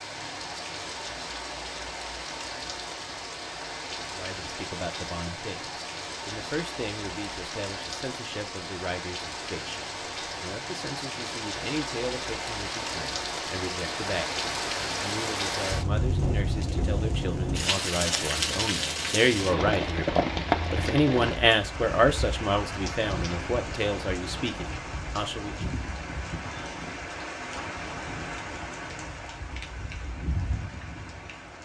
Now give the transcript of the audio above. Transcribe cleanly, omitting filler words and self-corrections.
Why I speak about the bond thing. And the first thing would be to establish the censorship of the writers of fiction. And let the censors receive any tale of fiction which is true, and reject the bad. And we will require mothers and nurses to tell their children the authorized ones only. There you are right in your point. But if anyone asks, where are such models to be found, and of what tales are you speaking? How shall we answer?